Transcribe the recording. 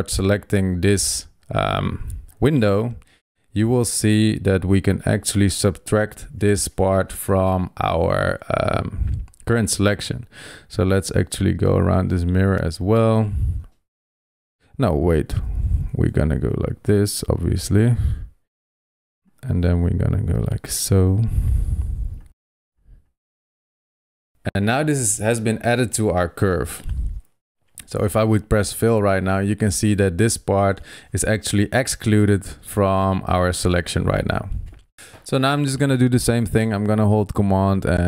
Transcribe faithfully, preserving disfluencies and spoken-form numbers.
selecting this um, window, you will see that we can actually subtract this part from our um, current selection. So let's actually go around this mirror as well. No, wait, we're gonna go like this, obviously. And then we're gonna go like so. And now this is, has been added to our curve. So if I would press fill right now, you can see that this part is actually excluded from our selection right now. So now I'm just gonna do the same thing. I'm gonna hold command and